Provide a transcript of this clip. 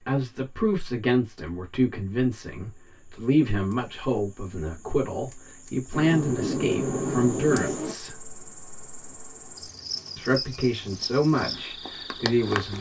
As the proofs against him were too convincing to leave him much hope of an acquittal, he planned an escape from durance. His reputation so much that he was